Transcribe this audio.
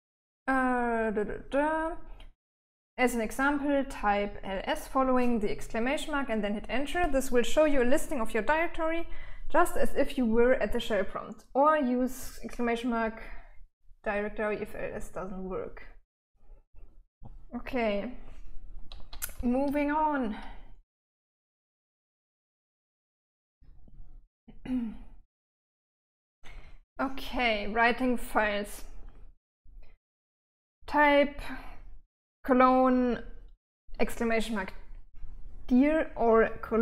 As an example, type ls following the exclamation mark and then hit enter. This will show you a listing of your directory, just as if you were at the shell prompt. Or use exclamation mark directory if ls doesn't work. Okay, moving on. Okay, writing files. Type !exclamation mark dir or